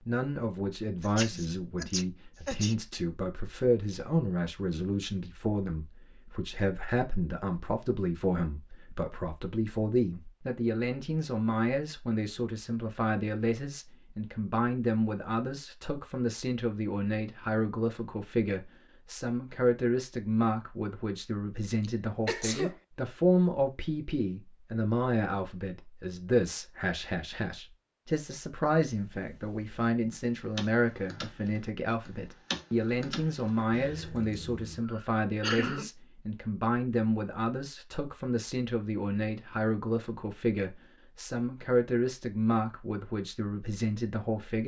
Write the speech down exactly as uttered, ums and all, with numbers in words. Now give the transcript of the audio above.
none of which advises what he attends to, but preferred his own rash resolution before them, which have happened unprofitably for him, but profitably for thee. That the Elentians or Mayas, when they sought to simplify their letters and combine them with others, took from the center of the ornate hieroglyphical figure some characteristic mark with which they represented the whole figure. The form of P P in the Maya alphabet is this hash hash hash. It is a surprising fact that we find in Central America a phonetic alphabet. The Elentians or Mayas, when they sought to simplify their letters and combine them with others, took from the center of the ornate hieroglyphical figure some characteristic mark with which they represented the whole figure.